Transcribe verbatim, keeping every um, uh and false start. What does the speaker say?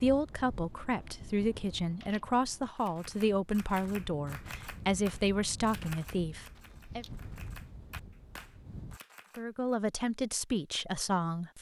The old couple crept through the kitchen and across the hall to the open parlor door, as if they were stalking a thief. A gurgle of attempted speech, a song.